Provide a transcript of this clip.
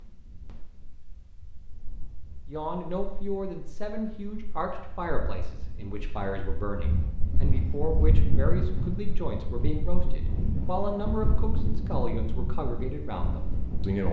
yawned no fewer than 7 huge arched fireplaces in which fires were burning, and before which various goodly joints were being roasted, while a number of cooks and scullions were congregated round them.